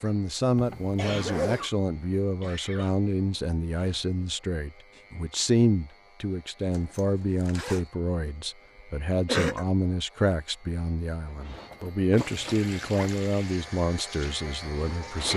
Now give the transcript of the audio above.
From the summit, one has an excellent view of our surroundings and the ice in the strait, which seemed to extend far beyond Cape Royds, but had some ominous cracks beyond the island. We'll be interested to climb around these monsters as the weather persists.